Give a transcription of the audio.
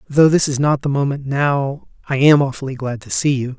Though this is not the moment now, I am awfully glad to see you.